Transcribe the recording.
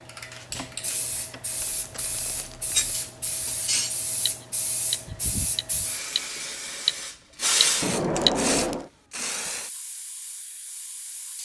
(no speech)